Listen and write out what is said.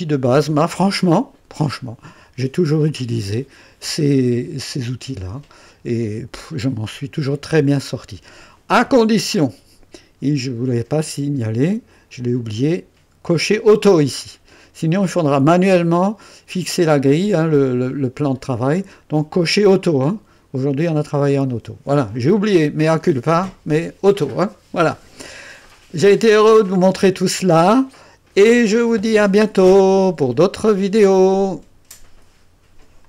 de base. Mais franchement, j'ai toujours utilisé ces outils-là et je m'en suis toujours très bien sorti. À condition, et je ne voulais pas signaler, je l'ai oublié, cocher auto ici. Sinon, il faudra manuellement fixer la grille, hein, le plan de travail. Donc, cocher auto. Hein. Aujourd'hui, on a travaillé en auto. Voilà, j'ai oublié, mais à culpa, mais auto. Hein. Voilà. J'ai été heureux de vous montrer tout cela. Et je vous dis à bientôt pour d'autres vidéos.